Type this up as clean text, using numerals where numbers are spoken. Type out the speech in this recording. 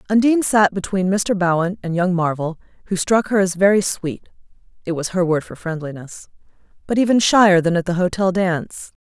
Undine sat between Mr. Bowen and young Marvell, who struck her as very sweet. It was her word for friendliness. But even shyer than at the hotel dance.